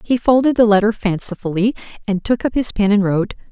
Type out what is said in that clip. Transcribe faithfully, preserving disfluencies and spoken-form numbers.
He folded the letter fancifully and took up his pen and wrote,